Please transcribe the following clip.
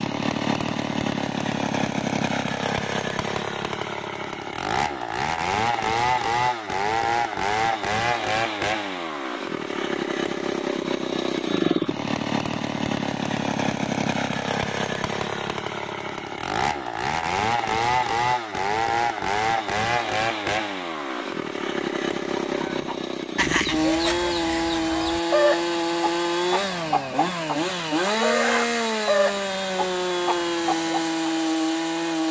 (no speech)